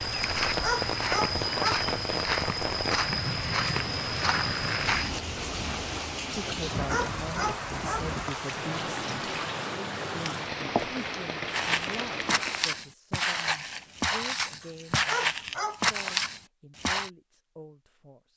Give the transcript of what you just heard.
Okay, guys, now it's time to take a deep breath. Breathe deeply in and relax. This is 7 minutes, where the game doesn't fall in all its old force.